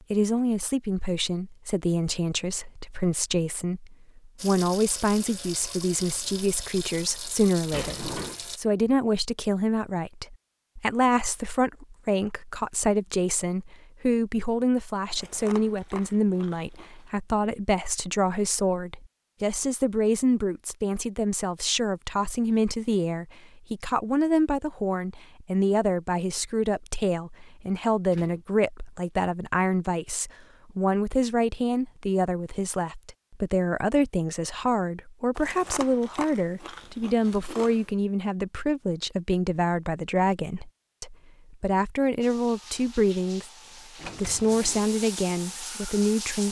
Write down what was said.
"It is only a sleeping potion," said the enchantress to Prince Jason. "One always finds a use for these mischievous creatures sooner or later, so I did not wish to kill him outright." At last the front rank caught sight of Jason, who, beholding the flash of so many weapons in the moonlight, had thought it best to draw his sword. Just as the brazen brutes fancied themselves sure of tossing him into the air, he caught one of them by the horn and the other by his screwed-up tail, and held them in a grip like that of an iron vice, one with his right hand, the other with his left. But there are other things as hard, or perhaps a little harder, to be done before you can even have the privilege of being devoured by the dragon. But after an interval of 2 breathings, the snore sounded again, with a new